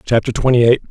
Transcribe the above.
Chapter 28